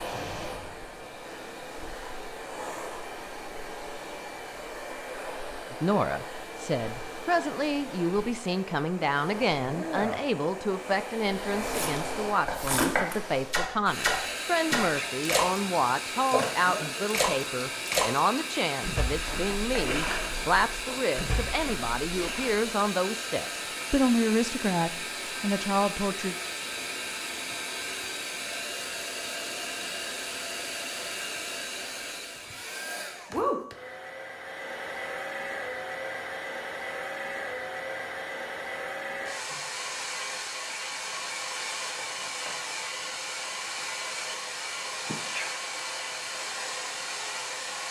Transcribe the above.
Nora said, "Presently you will be seen coming down again, unable to effect an entrance against the watchfulness of the faithful Connor. Friend Murphy, on watch, hauls out his little paper, and on the chance of its being me, flaps the wrist of anybody who appears on those steps." But only aristocrat and the child portrait. Woo!